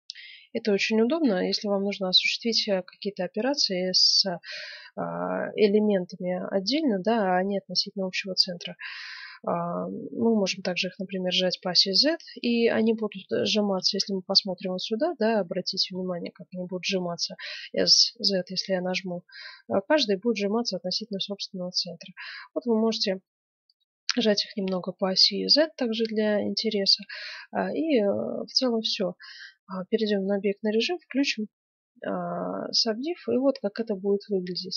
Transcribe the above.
Это очень удобно, если вам нужно осуществить какие-то операции с элементами отдельно, да, а не относительно общего центра. Мы можем также их, например, сжать по оси Z, и они будут сжиматься, если мы посмотрим вот сюда, да, обратите внимание, как они будут сжиматься, SZ, если я нажму, каждый будет сжиматься относительно собственного центра. Вот вы можете сжать их немного по оси Z, также для интереса, и в целом все. Перейдем на объектный режим, включим SubDiff, и вот как это будет выглядеть.